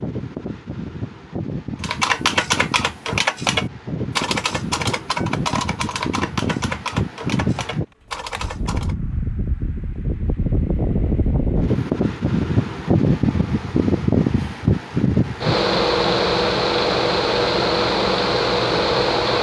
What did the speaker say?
(no speech)